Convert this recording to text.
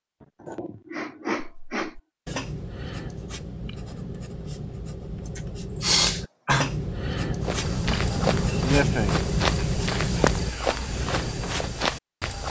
Bien fait.